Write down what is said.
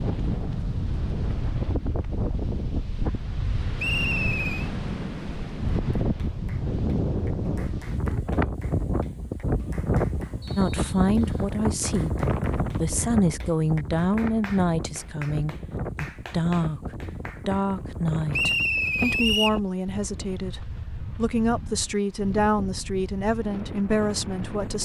Cannot find what I see. The sun is going down and night is coming. A dark, dark night. He thanked me warmly and hesitated, looking up the street and down the street in evident embarrassment what to